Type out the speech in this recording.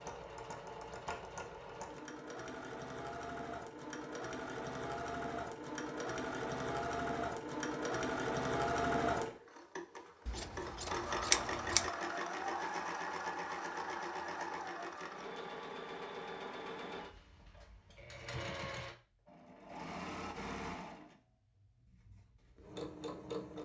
(no speech)